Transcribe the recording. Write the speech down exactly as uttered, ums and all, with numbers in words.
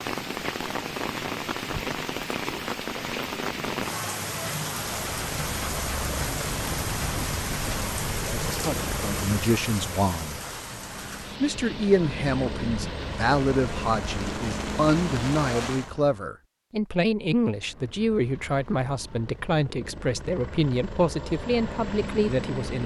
The Magician's Wand. Mister Ian Hamilton's Ballad of Hadji is undeniably clever. In plain English, the jury who tried my husband declined to express their opinion positively and publicly that he was innocent.